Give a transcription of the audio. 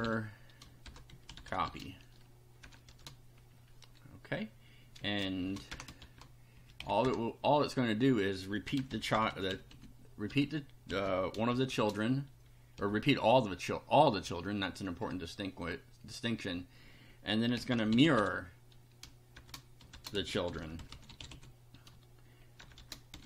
copy. Okay, and all it's going to do is repeat one of the children, or repeat all the children. That's an important distinction, and then it's going to mirror the children.